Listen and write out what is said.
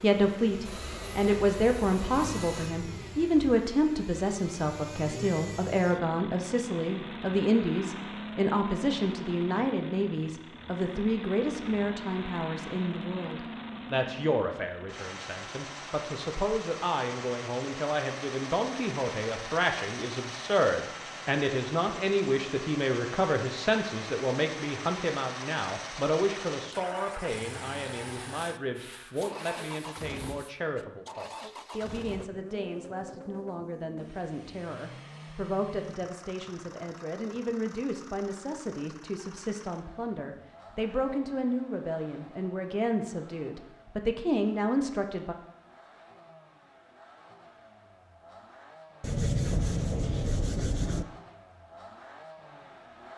He had no fleet, and it was therefore impossible for him even to attempt to possess himself of Castile, of Aragon, of Sicily, of the Indies, in opposition to the united navies of the three greatest maritime powers in the world. That's your affair, returned Samson, but to suppose that I am going home until I have given Don Quixote a thrashing is absurd, and it is not any wish that he may recover his senses that will make me hunt him out now, but a wish for the sore pain I am in with my ribs won't let me entertain more charitable thoughts. The obedience of the Danes lasted no longer than the present terror, provoked at the devastations of Edred, and even reduced by necessity to subsist on plunder. They broke into a new rebellion, and were again subdued. But the king, now instructed by